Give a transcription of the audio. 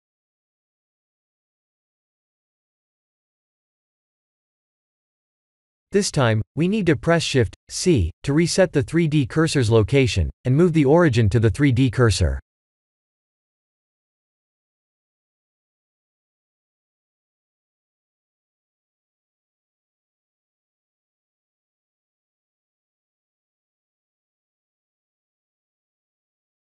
This time, we need to press Shift-C to reset the 3D cursor's location, and move the origin to the 3D cursor.